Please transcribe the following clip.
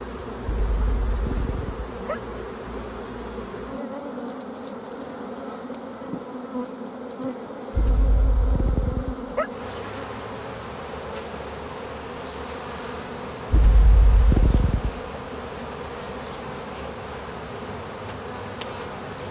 (no speech)